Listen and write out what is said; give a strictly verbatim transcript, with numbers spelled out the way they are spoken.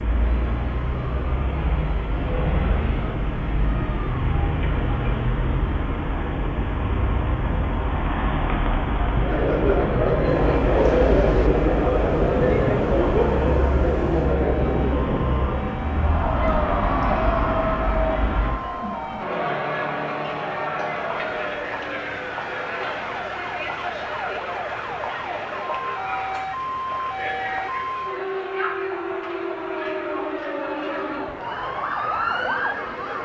(no speech)